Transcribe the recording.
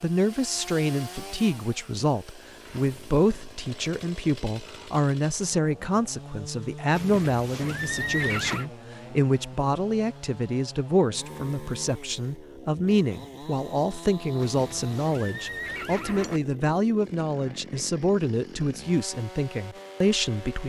The nervous strain and fatigue which result, with both teacher and pupil, are a necessary consequence of the abnormality of the situation in which bodily activity is divorced from the perception of meaning. While all thinking results in knowledge, ultimately the value of knowledge is subordinate to its use in thinking. The relation between